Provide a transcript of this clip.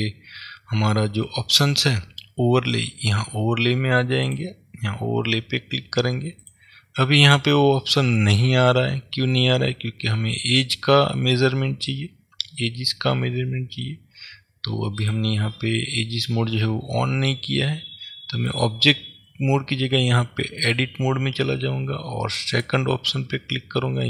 हमारा जो ऑप्शंस है ओवरले, यहाँ ओवरले में आ जाएंगे, यहाँ ओवरले पे क्लिक करेंगे। अभी यहाँ पे वो ऑप्शन नहीं आ रहा है, क्यों नहीं आ रहा है? क्योंकि हमें एज का मेज़रमेंट चाहिए, एजिस का मेज़रमेंट चाहिए। तो अभी हमने यहाँ पे एजिस मोड जो है वो ऑन नहीं किया है, तो मैं ऑब्जेक्ट मोड की जगह यहाँ पे एडिट मोड में चला जाऊँगा और सेकंड ऑप्शन पे क्लिक करूँगा।